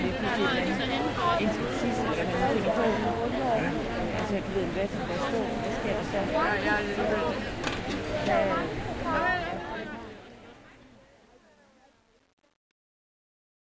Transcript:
(no speech)